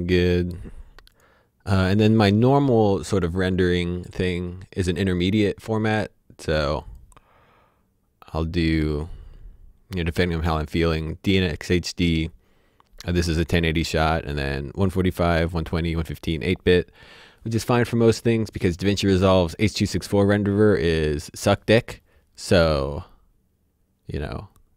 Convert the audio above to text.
Good. And then my normal sort of rendering thing is an intermediate format. So I'll do, depending on how I'm feeling, DNx HD. This is a 1080 shot, and then 145, 120, 115, 8-bit, which is fine for most things because DaVinci Resolve's H.264 renderer is suckdick. So,